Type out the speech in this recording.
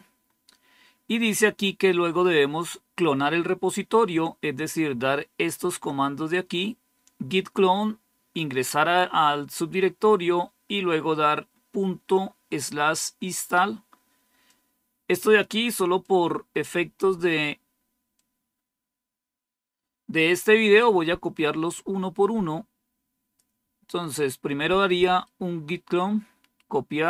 Y dice aquí que luego debemos clonar el repositorio, es decir, dar estos comandos de aquí, git clone, ingresar al subdirectorio y luego dar /install. Esto de aquí solo por efectos de este video voy a copiarlos uno por uno. Entonces primero daría un git clone, copiar.